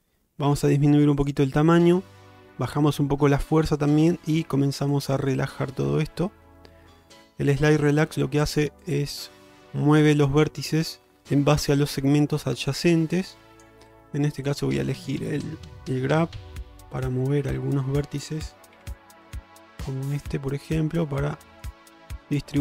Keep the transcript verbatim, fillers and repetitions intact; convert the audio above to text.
Vamos a disminuir un poquito el tamaño, bajamos un poco la fuerza también y comenzamos a relajar todo esto. El Slide Relax lo que hace es mueve los vértices en base a los segmentos adyacentes. En este caso voy a elegir el, el Grab para mover algunos vértices, como este por ejemplo, para distribuir